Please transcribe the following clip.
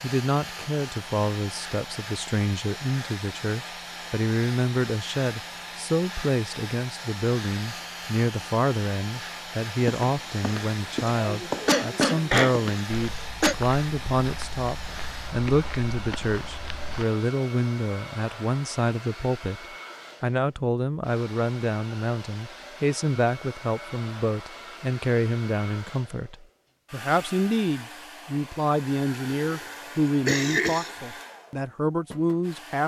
He did not care to follow the steps of the stranger into the church, but he remembered a shed so placed against the building near the farther end that he had often, when a child, at some peril indeed, climbed upon its top and looked into the church through a little window at one side of the pulpit. I now told him I would run down the mountain, hasten back with help from the boat, and carry him down in comfort. "Perhaps indeed," replied the engineer, who remained thoughtful, "that Herbert's wounds